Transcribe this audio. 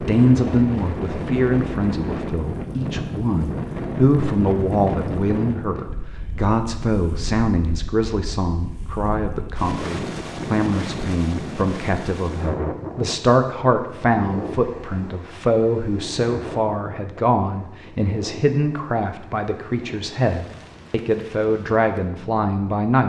Danes of the north with fear and frenzy were filled, each one who from the wall at wailing heard God's foe sounding his grisly song, cry of the conquered, clamorous pain from captive of heaven. The stark heart found footprint of foe who so far had gone in his hidden craft by the creature's head, naked foe dragon flying by night.